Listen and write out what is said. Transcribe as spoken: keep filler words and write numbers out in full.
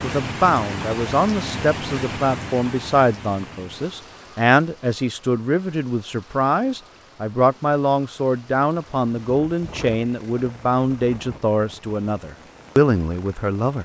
With a bound, I was on the steps of the platform beside Von Croesus, and, as he stood riveted with surprise, I brought my long sword down upon the golden chain that would have bound Dejotharis to another, willingly with her lover.